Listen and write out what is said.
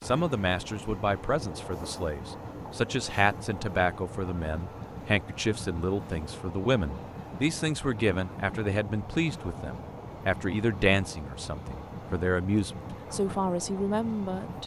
Some of the masters would buy presents for the slaves, such as hats and tobacco for the men, handkerchiefs and little things for the women. These things were given after they had been pleased with them, after either dancing or something, for their amusement. So far as he remembered,